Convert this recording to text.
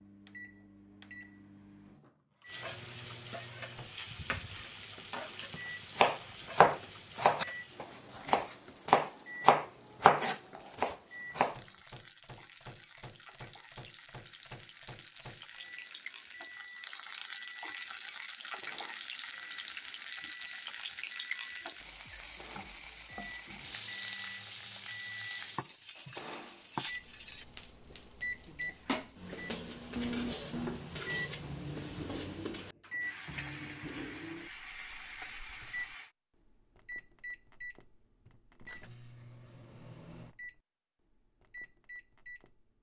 (no speech)